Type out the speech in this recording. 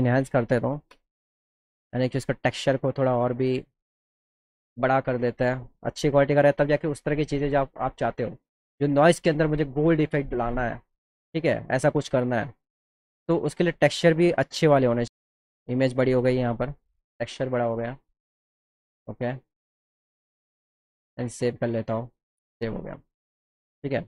Enhance करते रहूँ यानी कि उसका टेक्सचर को थोड़ा और भी बड़ा कर देता है, अच्छी क्वालिटी का रहता है, तब जाके उस तरह की चीज़ें जो आप चाहते हो। जो नॉइज़ के अंदर मुझे गोल्ड इफेक्ट लाना है, ठीक है, ऐसा कुछ करना है, तो उसके लिए टेक्सचर भी अच्छे वाले होने चाहिए। इमेज बड़ी हो गई, यहाँ पर टेक्सचर बड़ा हो गया, ओके, एंड सेव कर लेता हूँ, सेव हो गया, ठीक है।